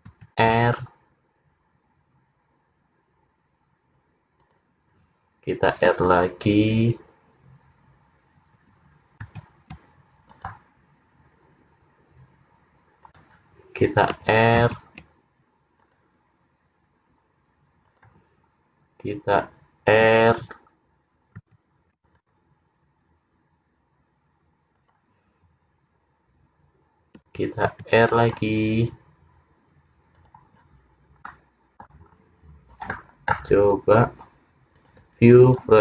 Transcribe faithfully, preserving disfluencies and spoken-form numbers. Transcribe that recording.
R, kita R lagi, kita R, kita R, kita R lagi, coba view